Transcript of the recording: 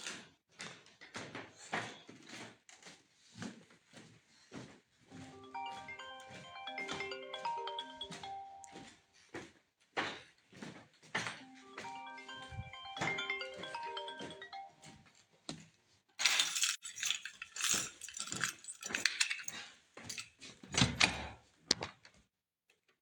(no speech)